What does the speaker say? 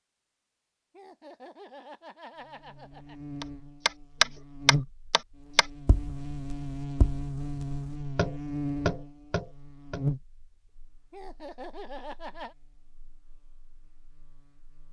(no speech)